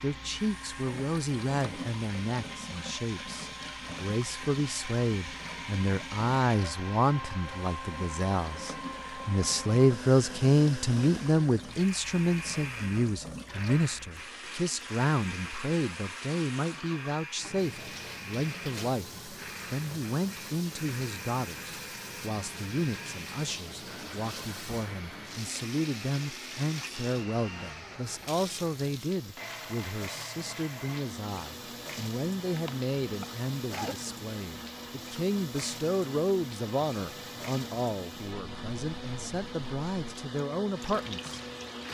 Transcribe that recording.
Their cheeks were rosy red, and their necks and shapes gracefully swayed, and their eyes wantoned like the gazelle's. And the slave girls came to meet them with instruments of music. The minister kissed ground and prayed that they might be vouchsafed length of life. Then he went into his daughters, whilst the eunuchs and ushers walked before him and saluted them and farewelled them. Thus also they did with her sister Dunyazad. And when they had made an end of the display, the king bestowed robes of honor on all who were present and sent the brides to their own apartments.